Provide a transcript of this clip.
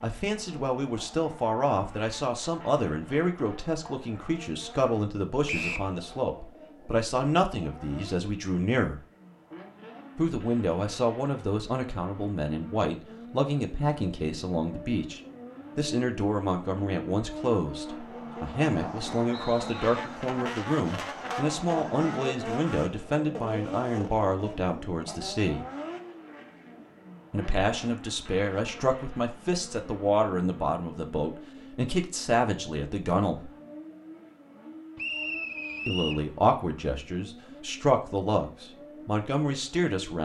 I fancied while we were still far off that I saw some other and very grotesque-looking creatures scuttle into the bushes upon the slope, but I saw nothing of these as we drew nearer. Through the window I saw one of those unaccountable men in white lugging a packing case along the beach. This inner door of Montgomery at once closed. A hammock was slung across the darker corner of the room, and a small unglazed window defended by an iron bar looked out towards the sea. In a passion of despair, I struck with my fists at the water in the bottom of the boat and kicked savagely at the gunwale. Particularly awkward gestures struck the lugs. Montgomery steered us round